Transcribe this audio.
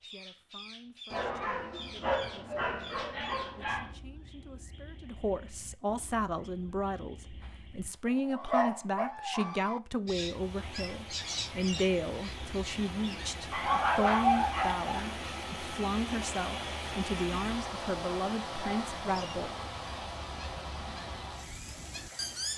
She had a fine, fresh chariot, which she changed into a spirited horse, all saddled and bridled, and springing upon its back, she galloped away over hill and dale till she reached a thorny valley, and flung herself into the arms of her beloved Prince Ratibor.